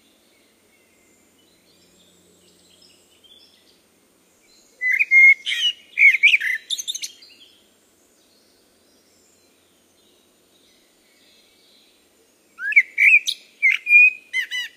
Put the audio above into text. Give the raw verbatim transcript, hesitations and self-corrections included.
(no speech)